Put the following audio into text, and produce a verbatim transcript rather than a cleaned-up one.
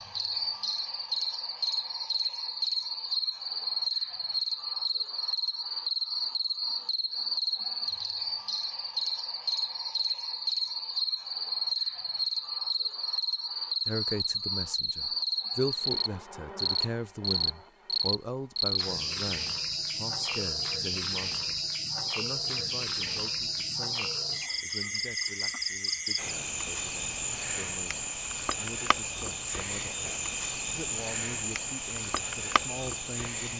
interrogated the messenger. Villefort left her to the care of the women, while old Balois ran, half scared, to his master, for nothing frightens old people so much as when death relaxes its vigilance over them for a moment, in order to strike some other point. Is it law maybe if people understood a small thing wouldn't